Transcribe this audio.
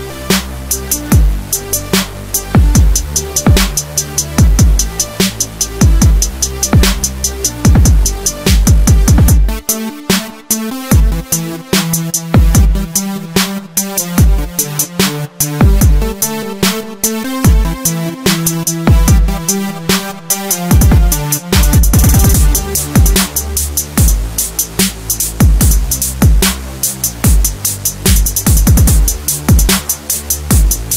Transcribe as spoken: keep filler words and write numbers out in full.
(no speech)